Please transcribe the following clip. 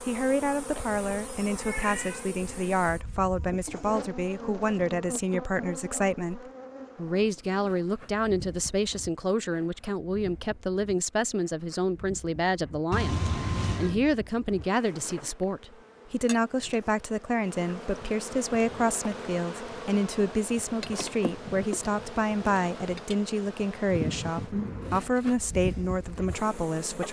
He hurried out of the parlor and into a passage leading to the yard, followed by Mr. Balderby, who wondered at his senior partner's excitement. A raised gallery looked down into the spacious enclosure in which Count William kept the living specimens of his own princely badge of the lion. And here the company gathered to see the sport. He did not go straight back to the Clarendon, but pierced his way across Smithfield and into a busy, smoky street, where he stopped by and by at a dingy-looking courier's shop, offer of an estate north of the metropolis, which